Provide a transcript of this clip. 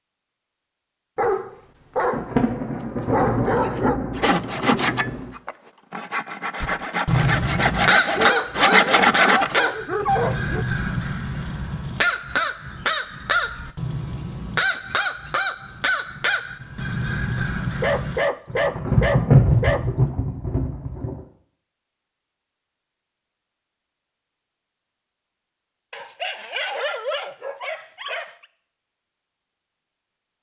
(no speech)